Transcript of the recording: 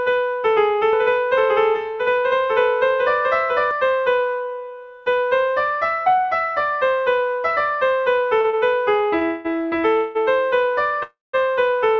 (no speech)